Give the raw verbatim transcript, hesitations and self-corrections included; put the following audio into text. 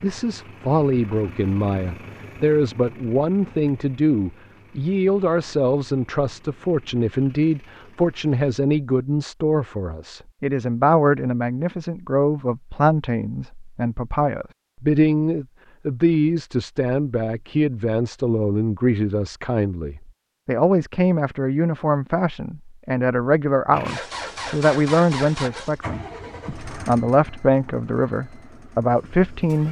This is folly, broke in Maia. There is but one thing to do. Yield ourselves and trust to fortune, if indeed fortune has any good in store for us. It is embowered in a magnificent grove of plantains and papayas. Bidding these to stand back, he advanced alone and greeted us kindly. They always came after a uniform fashion, and at a regular hour, so that we learned when to expect them. On the left bank of the river, about fifteen